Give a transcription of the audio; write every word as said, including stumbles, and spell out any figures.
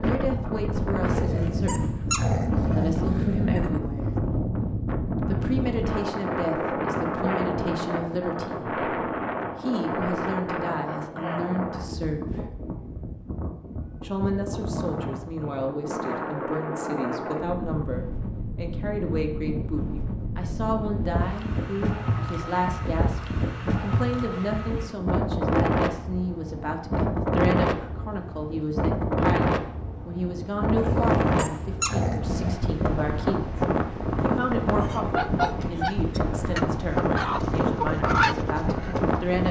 Where death waits for us is uncertain. Let us look for him everywhere. The premeditation of death is the premeditation of liberty. He who has learned to die has unlearned to serve. Shalmaneser's soldiers meanwhile wasted and burned cities without number, and carried away great booty. I saw one die, who, at his last gasp, complained of nothing so much as that destiny was about to cut the thread of a chronicle he was then compiling, when he was gone no farther than the fifteenth or sixteenth of our kings. He found it more profitable, indeed, to extend his term, if the monarch was about to cut the thread